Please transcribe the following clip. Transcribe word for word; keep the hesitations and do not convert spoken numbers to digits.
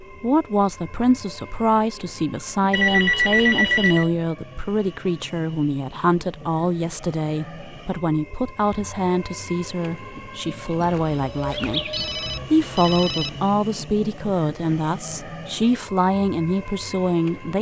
What was the Prince's surprise to see beside him, tame and familiar, the pretty creature whom he had hunted all yesterday. But when he put out his hand to seize her, she fled away like lightning. He followed with all the speed he could, and thus, she flying and he pursuing, they